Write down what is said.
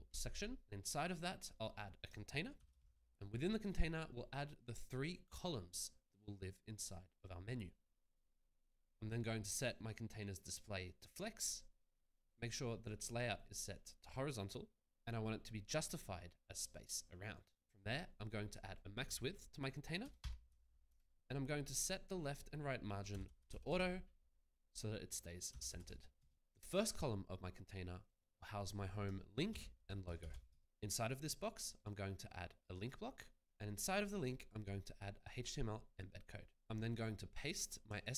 section. Inside of that, I'll add a container. And within the container, we'll add the 3 columns that will live inside of our menu. I'm then going to set my container's display to flex, make sure that its layout is set to horizontal, and I want it to be justified as space around. From there, I'm going to add a max width to my container, and I'm going to set the left and right margin to auto so that it stays centered. The first column of my container will house my home link and logo. Inside of this box, I'm going to add a link block, and inside of the link, I'm going to add a HTML embed code. I'm then going to paste my